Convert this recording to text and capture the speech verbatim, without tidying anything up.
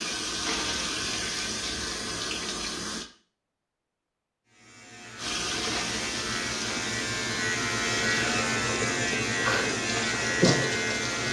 (no speech)